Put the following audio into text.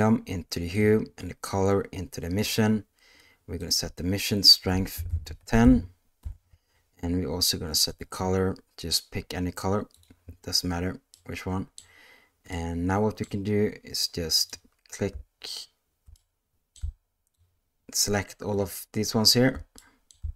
into the hue and the color into the mission. We're going to set the mission strength to 10. And we're also going to set the color, just pick any color, doesn't matter which one. And now what we can do is just select all of these ones here,